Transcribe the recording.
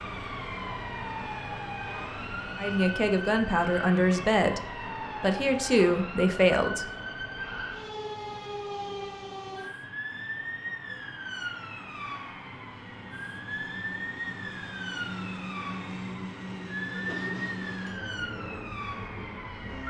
hiding a keg of gunpowder under his bed. But here too, they failed.